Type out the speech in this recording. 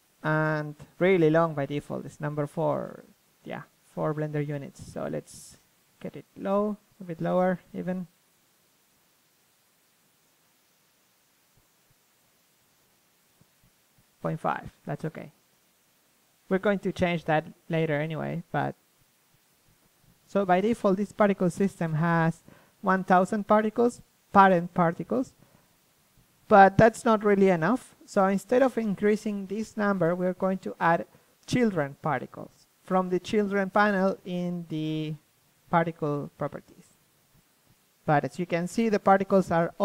and really long by default is number 4. Yeah, 4 Blender units. So let's get it low, a bit lower even. .5, that's okay. We're going to change that later anyway, but so by default this particle system has 1000 particles, parent particles, but that's not really enough. So instead of increasing this number, we're going to add children particles from the children panel in the particle properties. But as you can see, the particles are